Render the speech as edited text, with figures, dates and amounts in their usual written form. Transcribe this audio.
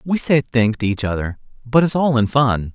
We say things to each other, but it's all in fun.